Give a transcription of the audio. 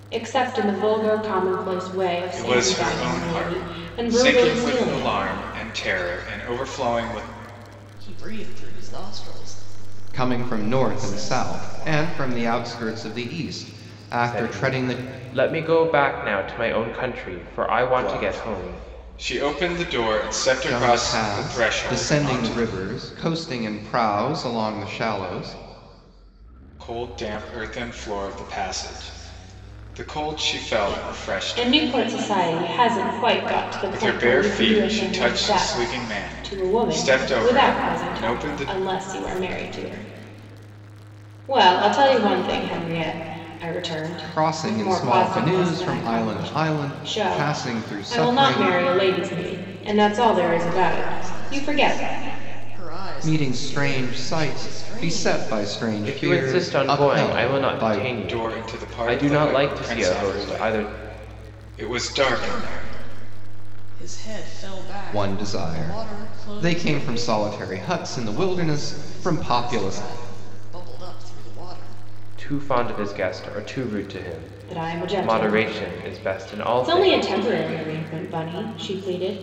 except in the vulgar, commonplace way of standing by her own heart, and sinking with alarm and terror, and overflowing with... He breathed through his nostrils. Coming from north and south, and from the outskirts of the east, after treading the... Let me go back now to my own country, for I want to get home. She opened the door and stepped across the threshold, descending the rivers, coasting in prows along the shallows. Cold, damp, earthen floor of the passage. The cold she felt refreshed her. And Newport society hasn't quite got to the point where with her bare feet she touched the sleeping man, to a woman, stepped over without causing and opened the... unless you are married to her. Well, I'll tell you one thing, Henriette. I returned. Crossing in small canoes from island to island, passing through suffering. I will not marry a lady's maid, and that's all there is about it. You forget that. Meeting strange sights, beset by strange fears. If you insist on going, I will not detain you. I do not like to see a host either. It was dark in there. His head fell back. One desire. They came from solitary huts in the wilderness, from populous... Too fond of his guest or too rude to him. But I am a gentleman. Moderation is best in all things. It's only a temporary arrangement, Bunny, she pleaded.